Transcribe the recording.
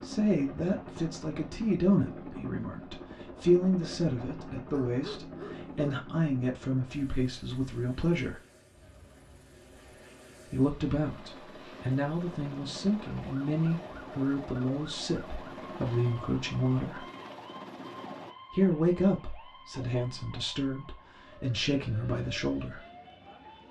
"Say, that fits like a T, don't it?" he remarked, feeling the set of it at the waist and eyeing it from a few paces with real pleasure. He looked about, and now the thing was sinking, and Minnie heard the low sip of the encroaching water. "Here, wake up," said Hansen, disturbed, and shaking her by the shoulder.